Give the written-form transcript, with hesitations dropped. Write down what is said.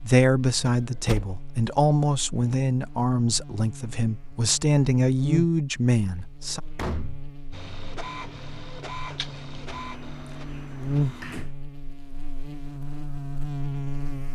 There beside the table, and almost within arm's length of him, was standing a huge man.